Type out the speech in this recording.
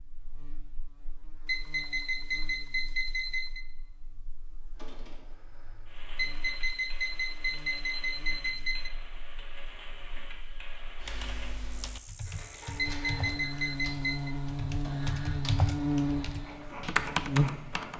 (no speech)